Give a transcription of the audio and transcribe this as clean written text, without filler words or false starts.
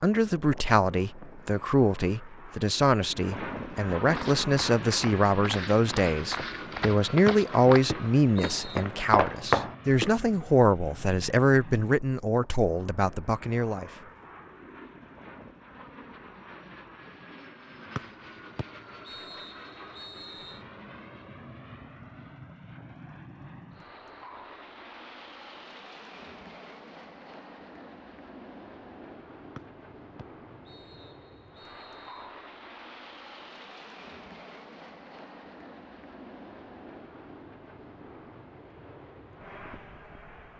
Under the brutality, the cruelty, the dishonesty, and the recklessness of the sea robbers of those days, there was nearly always meanness and cowardice. There is nothing horrible that has ever been written or told about the buccaneer life.